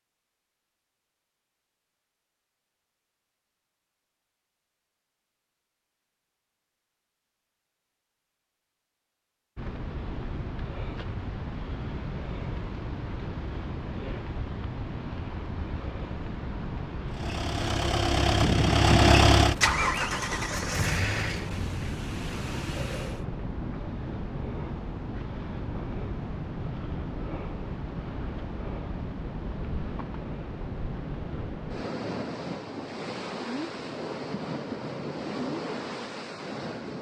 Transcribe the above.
(no speech)